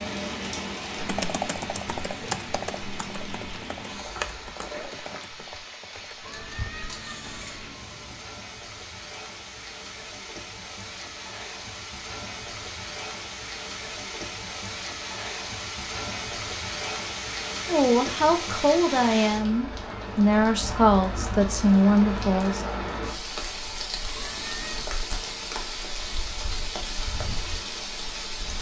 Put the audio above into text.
Oh, how cold I am. And there are skalds that sing wonderful songs.